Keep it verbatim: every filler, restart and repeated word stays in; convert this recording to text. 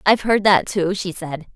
I've heard that too, she said.